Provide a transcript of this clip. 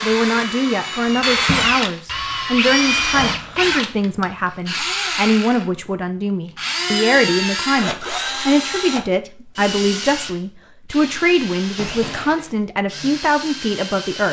They were not due yet for another 2 hours, and during this time 100 things might happen, any one of which would undo me. The arity in the climate, and attributed it, I believe justly, to a trade wind which was constant at a few thousand feet above the earth.